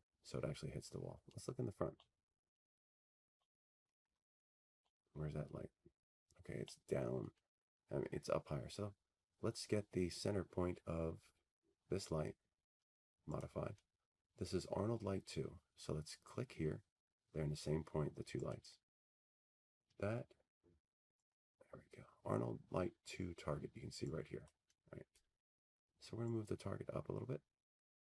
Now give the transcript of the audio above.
so it actually hits the wall. Let's look in the front. Where's that light? Okay, it's down. I mean, it's up higher. So let's get the center point of this light modified. This is Arnold Light 2. So let's click here. They're in the same point, the two lights. There we go. Arnold Light 2 target, you can see right here. Right. So we're going to move the target up a little bit.